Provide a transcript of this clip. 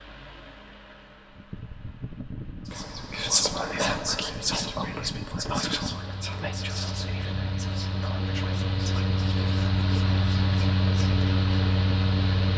(no speech)